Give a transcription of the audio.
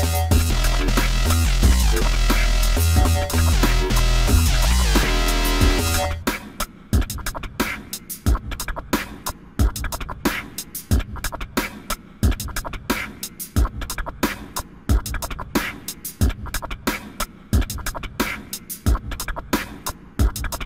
(no speech)